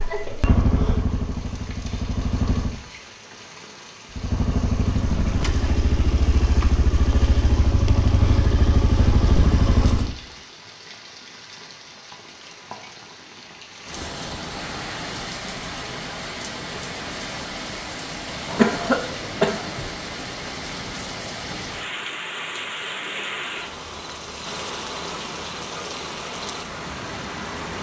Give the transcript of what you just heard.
(no speech)